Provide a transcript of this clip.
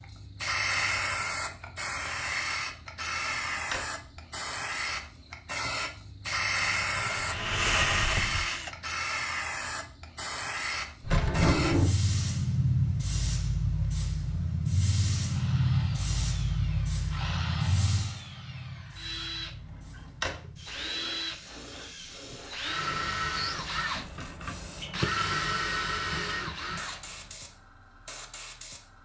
(no speech)